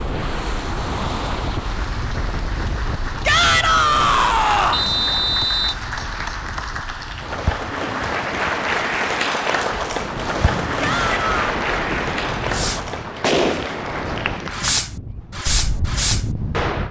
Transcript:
(no speech)